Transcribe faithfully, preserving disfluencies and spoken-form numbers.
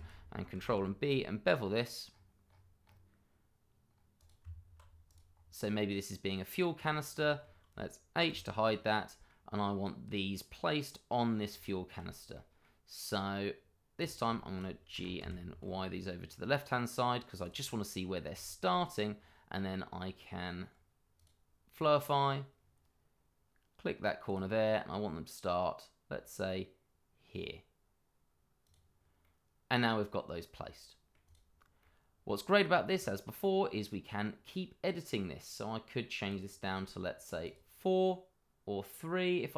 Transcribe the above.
and Control and B and bevel this. So maybe this is being a fuel canister. Let's H to hide that, and I want these placed on this fuel canister. So this time I'm going to G and then Y these over to the left hand side because I just want to see where they're starting, and then I can flowify, click that corner there, and I want them to start, let's say, here. And now we've got those placed. What's great about this, as before, is we can keep editing this. So I could change this down to, let's say, four or three if